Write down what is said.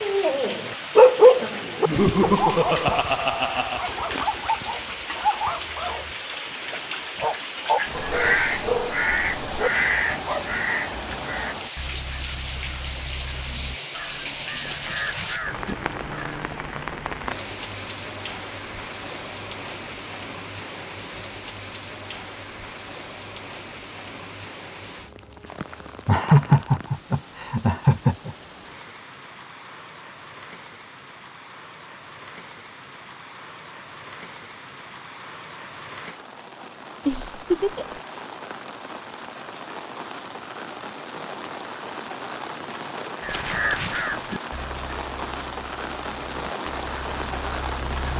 (no speech)